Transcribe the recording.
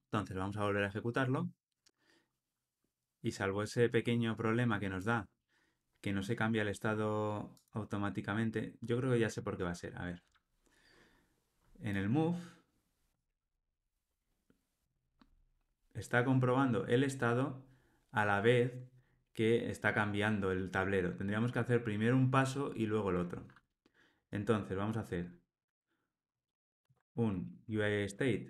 Entonces vamos a volver a ejecutarlo. Y salvo ese pequeño problema que nos da, que no se cambia el estado automáticamente, yo creo que ya sé por qué va a ser. A ver. En el move está comprobando el estado a la vez que está cambiando el tablero. Tendríamos que hacer primero un paso y luego el otro. Entonces vamos a hacer un UIState